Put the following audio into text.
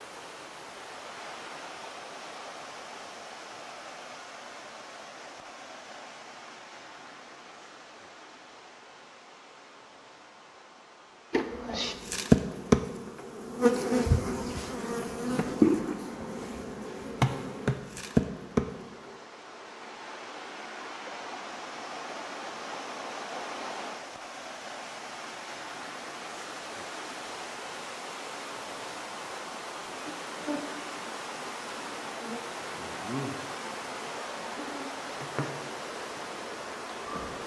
(no speech)